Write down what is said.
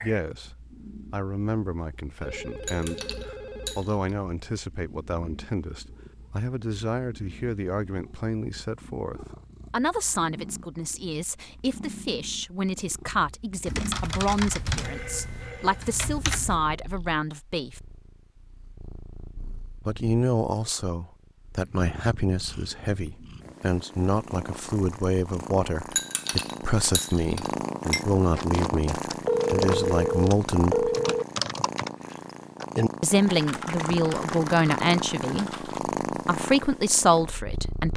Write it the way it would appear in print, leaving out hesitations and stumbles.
Yes, I remember my confession, and although I now anticipate what thou intendest, I have a desire to hear the argument plainly set forth. Another sign of its goodness is, if the fish, when it is cut, exhibits a bronze appearance, like the silver side of a round of beef. But ye know also that my happiness is heavy, and not like a fluid wave of water. It presseth me, and will not leave me. It is like molten... resembling the real Gorgona anchovy, are frequently sold for it and